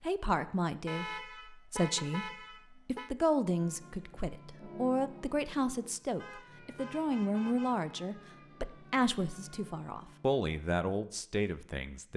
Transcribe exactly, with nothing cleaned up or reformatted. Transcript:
"Hay Park might do," said she, "if the Goldings could quit it, or the great house at Stoke, if the drawing-room were larger, but Ashworth is too far off." Fully that old state of things,